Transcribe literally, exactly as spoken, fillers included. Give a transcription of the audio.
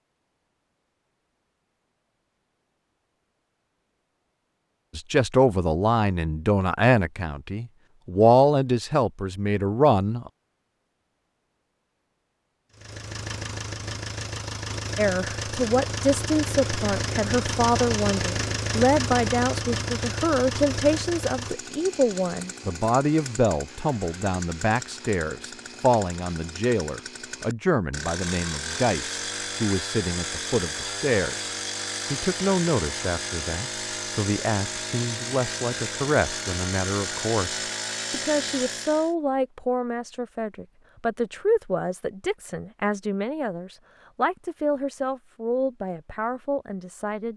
Just over the line in Dona Ana County, Wall and his helpers made a run. To what distance apart had her father wondered, led by doubts which were to her temptations of the evil one. The body of Belle tumbled down the back stairs, falling on the jailer, a German by the name of Geist, who was sitting at the foot of the stairs. He took no notice after that, so the act seemed less like a caress than a matter of course. Because she was so like poor Master Frederick. But the truth was that Dixon, as do many others, liked to feel herself ruled by a powerful and decided